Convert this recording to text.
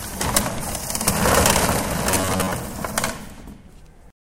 (no speech)